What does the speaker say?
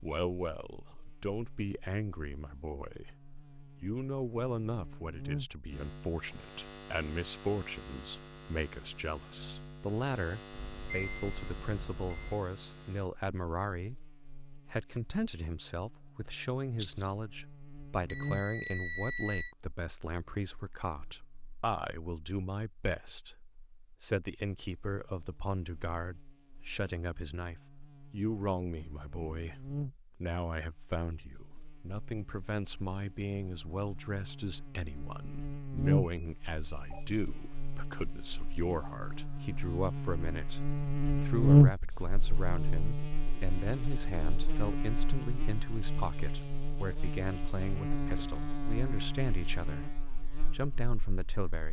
"Well, well, don't be angry, my boy. You know well enough what it is to be unfortunate, and misfortunes make us jealous." The latter, faithful to the principle horis nil admirari, had contented himself with showing his knowledge by declaring in what lake the best lampreys were caught. "I will do my best," said the innkeeper of the Pont du Gard, shutting up his knife. "You wrong me, my boy. Now I have found you, nothing prevents my being as well dressed as anyone. Knowing as I do the goodness of your heart." He drew up for a minute, threw a rapid glance around him, and then his hand fell instantly into his pocket, where it began playing with a pistol. "We understand each other. Jump down from the tilbury.